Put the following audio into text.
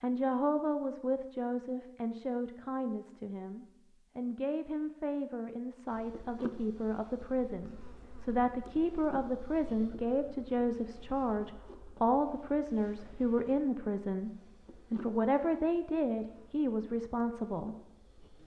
And Jehovah was with Joseph, and showed kindness to him, and gave him favor in the sight of the keeper of the prison, so that the keeper of the prison gave to Joseph's charge all the prisoners who were in the prison, and for whatever they did, he was responsible.